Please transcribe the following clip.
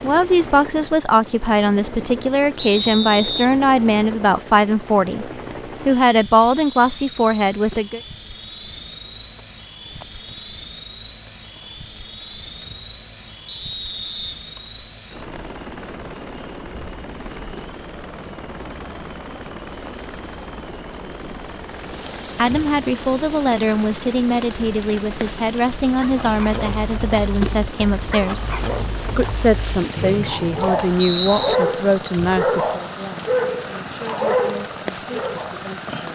One of these boxes was occupied on this particular occasion by a stern-eyed man of about 45, who had a bald and glossy forehead with a good Adam had refolded the letter and was sitting meditatively with his head resting on his arm at the head of the bed when Seth came upstairs. Margaret said something, she hardly knew what. Her throat and mouth were so dry, and I'm sure her voice completely prevented her